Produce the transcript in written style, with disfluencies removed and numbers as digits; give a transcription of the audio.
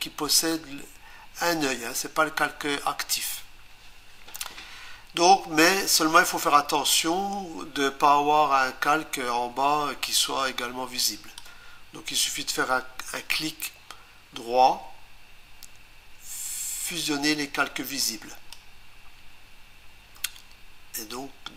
qui possède un œil, ce n'est pas le calque actif. Donc, mais seulement il faut faire attention de ne pas avoir un calque en bas qui soit également visible. Donc il suffit de faire un clic droit, fusionner les calques visibles. Et donc